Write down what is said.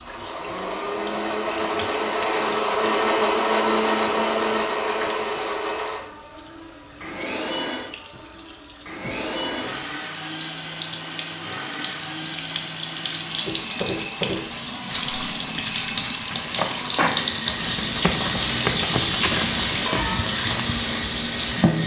(no speech)